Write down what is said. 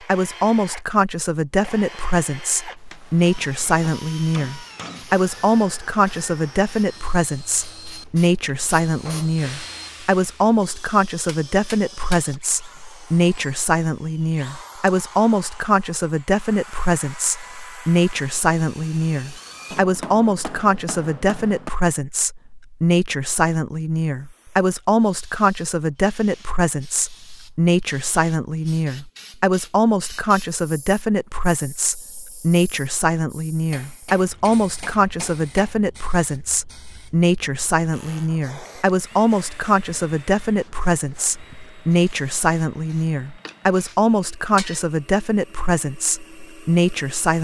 I was almost conscious of a definite presence, nature silently near. I was almost conscious of a definite presence, nature silently near. I was almost conscious of a definite presence, nature silently near. I was almost conscious of a definite presence, nature silently near. I was almost conscious of a definite presence, nature silently near. I was almost conscious of a definite presence, nature silently near. I was almost conscious of a definite presence, nature silently near. I was almost conscious of a definite presence, nature silently near. I was almost conscious of a definite presence, nature silently near. I was almost conscious of a definite presence, nature silently near.